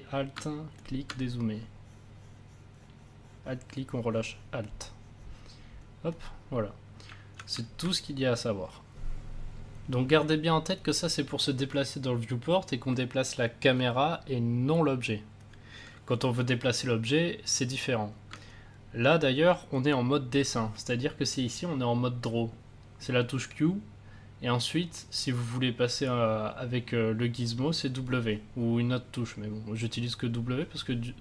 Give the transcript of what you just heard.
Alt, clic, dézoomer. Alt, clic, on relâche Alt. Hop, voilà. C'est tout ce qu'il y a à savoir. Donc gardez bien en tête que ça c'est pour se déplacer dans le viewport et qu'on déplace la caméra et non l'objet. Quand on veut déplacer l'objet, c'est différent. Là d'ailleurs, on est en mode dessin, c'est-à-dire que c'est ici, on est en mode draw. C'est la touche Q, et ensuite, si vous voulez passer avec le gizmo, c'est W, ou une autre touche, mais bon, j'utilise que W parce que